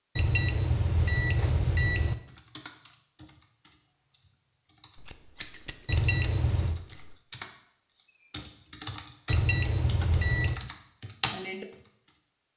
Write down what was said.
And